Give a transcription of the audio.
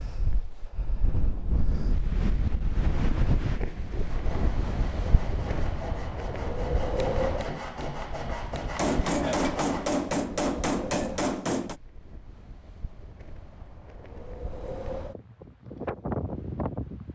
(no speech)